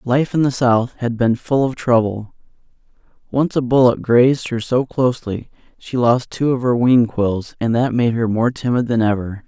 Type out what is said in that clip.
Life in the South had been full of trouble. Once a bullet grazed her so closely, she lost 2 of her wing quills, and that made her more timid than ever.